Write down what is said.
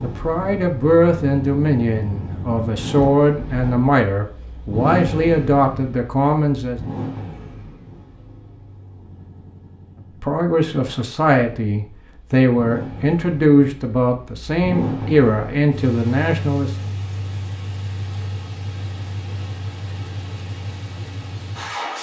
The pride of birth and dominion, of the sword and the mitre, wisely adopted the Commons as progress of society. They were introduced about the same era into the nationalist